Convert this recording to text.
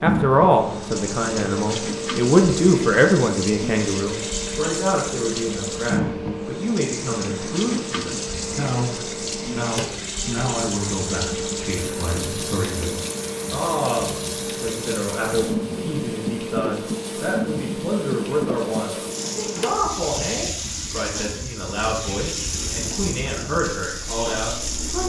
After all, said the kind animal, it wouldn't do for everyone to be a kangaroo, for I doubt if there would be enough grass, but you may become an improved human. Now I will go back to the place for you. Ah, said General Apple, heaving a deep sigh. That would be plunder worth our while. It's awful, eh? cried Betsy in a loud voice, and Queen Anne heard her and called out,